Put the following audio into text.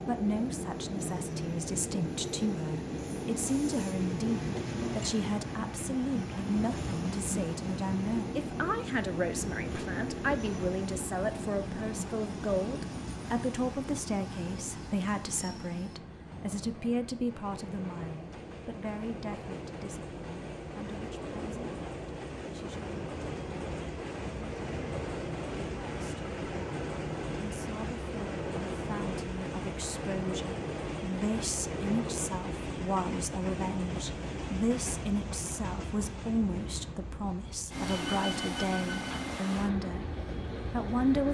But no such necessity was distinct to her. It seemed to her indeed that she had absolutely nothing to say to Madame Nell. If I had a rosemary plant, I'd be willing to sell it for a purse full of gold. At the top of the staircase, they had to separate, as it appeared to be part of the mile, but very definite discipline, under which Pansy felt she should be and saw before her a fountain of exposure. This in itself was a revenge. This in itself was almost the promise of a brighter day. And wonder, that wonder was